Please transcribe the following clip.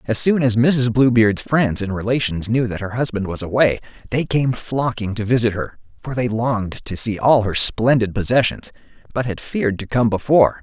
As soon as Mrs. Bluebeard's friends and relations knew that her husband was away, they came flocking to visit her, for they longed to see all her splendid possessions, but had feared to come before.